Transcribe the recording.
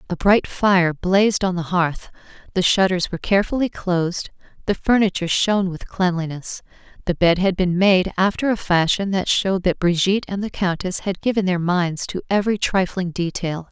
A bright fire blazed on the hearth. The shutters were carefully closed. The furniture shone with cleanliness. The bed had been made after a fashion that showed that Brigitte and the Countess had given their minds to every trifling detail.